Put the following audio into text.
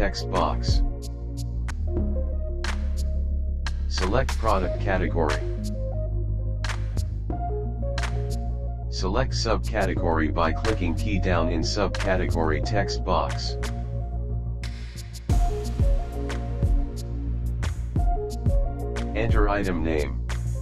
Text box. Select product category. Select subcategory by clicking key down in subcategory text box. Enter item name.